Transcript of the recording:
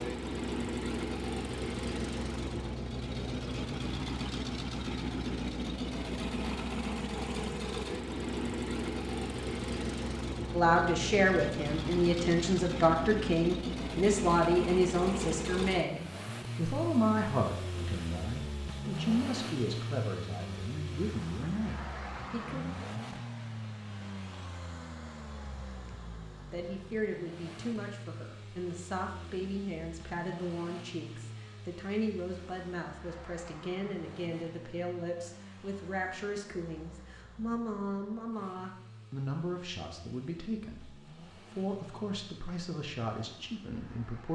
Allowed to share with him in the attentions of Dr. King, Miss Lottie, and his own sister May. With all my heart, Lieutenant Lottie, but you must be as clever as I've been in giving you a name. That he feared it would be too much for her, and the soft baby hands patted the warm cheeks. The tiny rosebud mouth was pressed again and again to the pale lips with rapturous cooings. Mama, Mama. The number of shots that would be taken. For, of course, the price of a shot is cheapened in proportion